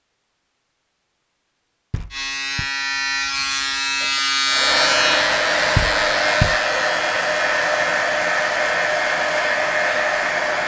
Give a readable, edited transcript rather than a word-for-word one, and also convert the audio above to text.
(no speech)